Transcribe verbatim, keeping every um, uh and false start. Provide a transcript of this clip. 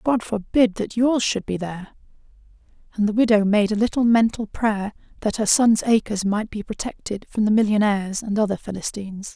God forbid that yours should be there." And the widow made a little mental prayer that her son's acres might be protected from the millionaires and other Philistines.